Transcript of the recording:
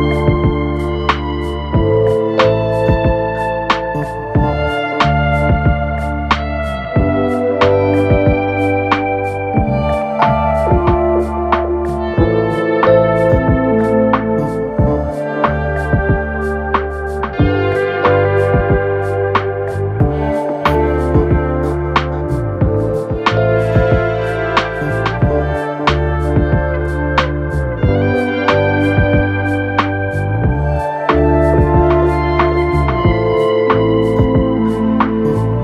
(no speech)